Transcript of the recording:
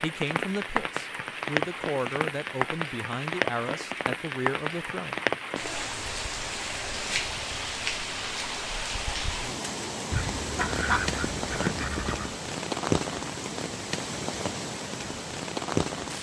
He came from the pits, through the corridor that opened behind the arras at the rear of the throne.